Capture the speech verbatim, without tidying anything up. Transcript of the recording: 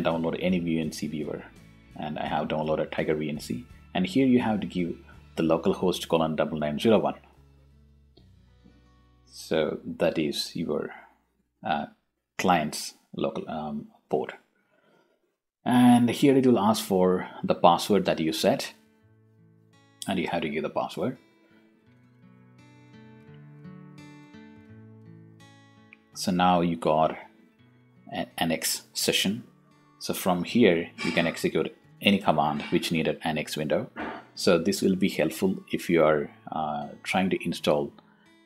download any V N C viewer, and I have downloaded Tiger V N C, and here you have to give the localhost colon nine nine zero one. So that is your uh, client's local um, port, and here it will ask for the password that you set, and you have to give the password. So now you got an N X session. So from here you can execute any command which need an N X window. So this will be helpful if you are uh, trying to install